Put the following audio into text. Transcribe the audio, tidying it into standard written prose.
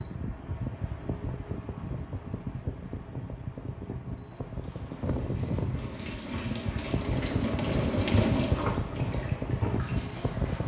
(no speech)